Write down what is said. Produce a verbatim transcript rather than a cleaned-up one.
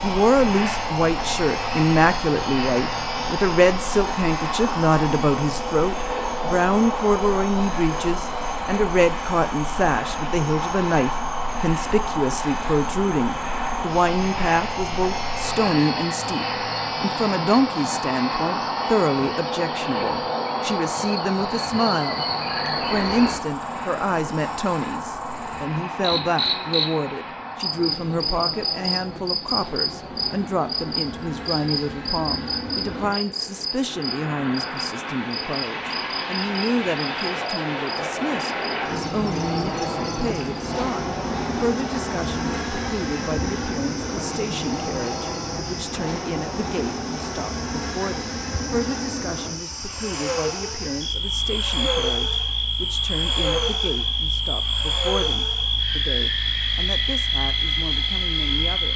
He wore a loose white shirt, immaculately white, with a red silk handkerchief knotted about his throat, brown corduroy knee breeches, and a red cotton sash with the hilt of a knife conspicuously protruding. The winding path was both stony and steep, and from a donkey's standpoint thoroughly objectionable. She received them with a smile. For an instant her eyes met Tony's, and he fell back rewarded. She drew from her pocket a handful of coppers and dropped them into his grimy little palm. He divined suspicion behind this persistent reproach, and he knew that in case Tony were dismissed, his own munificent pay would stop. Further discussion was precluded by the appearance of a station carriage, which turned in at the gate and stopped before them. Further discussion was precluded by the appearance of a station carriage, which turned in at the gate and stopped before them today, and that this hat is more becoming than the other.